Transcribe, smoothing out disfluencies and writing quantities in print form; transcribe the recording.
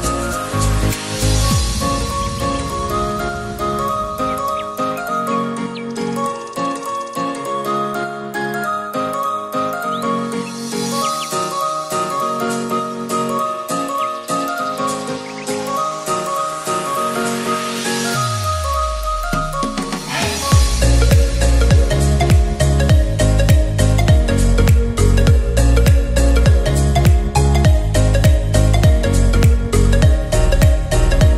(no speech)